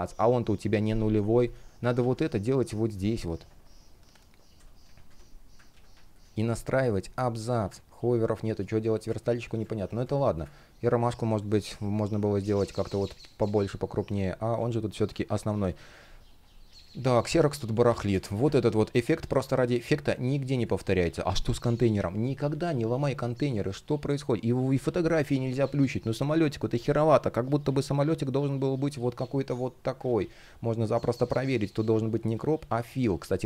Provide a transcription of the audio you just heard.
а он-то у тебя не нулевой. Надо вот это делать вот здесь вот. И настраивать абзац. Ховеров нету, что делать верстальщику непонятно. Но это ладно. И ромашку, может быть, можно было сделать как-то вот побольше, покрупнее. А он же тут все-таки основной. Да, Xerox тут барахлит. Вот этот вот эффект просто ради эффекта нигде не повторяется. А что с контейнером? Никогда не ломай контейнеры. Что происходит? И фотографии нельзя плющить. Ну, самолетик это херовато. Как будто бы самолетик должен был быть вот какой-то вот такой. Можно запросто проверить. Тут должен быть не кроп, а фил. Кстати,